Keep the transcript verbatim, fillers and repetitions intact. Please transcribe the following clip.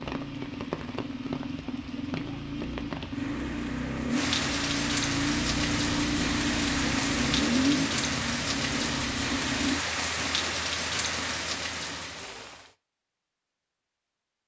(no speech)